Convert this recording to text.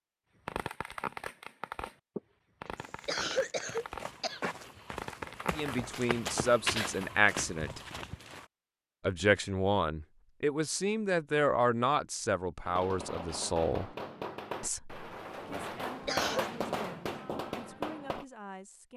In between substance and accident. Objection 1. It would seem that there are not several powers of the soul. Screwing up his eyes.